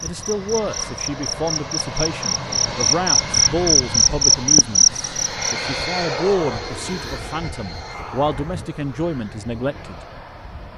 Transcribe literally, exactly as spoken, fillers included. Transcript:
It is still worse if she be fond of dissipation, of routs, balls, and public amusements, if she fly abroad in pursuit of a phantom, while domestic enjoyment is neglected.